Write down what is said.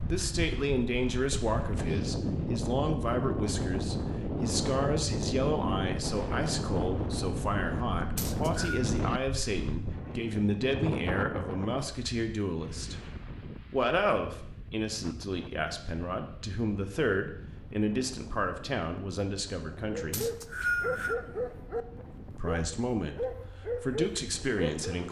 This stately and dangerous walk of his long vibrant whiskers, his scars, his yellow eye, so ice cold, so fire hot, haughty as the eye of Satan, gave him the deadly air of a musketeer duelist. "What of?" innocently asked Penrod, to whom the third, in a distant part of town, was undiscovered country. Prized moment, for Duke's experience had